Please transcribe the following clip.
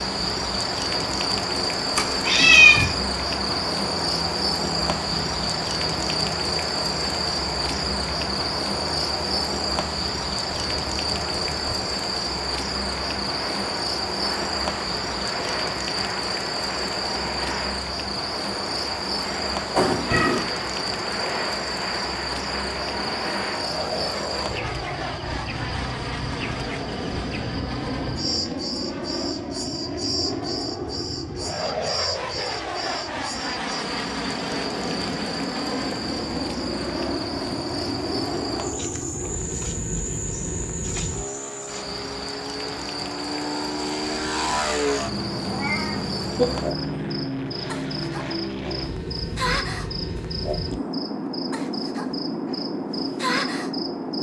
(no speech)